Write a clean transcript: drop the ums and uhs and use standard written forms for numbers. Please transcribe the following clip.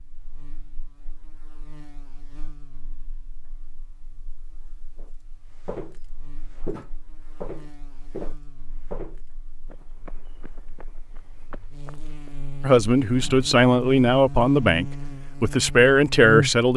Her husband, who stood silently now upon the bank, with despair and terror settled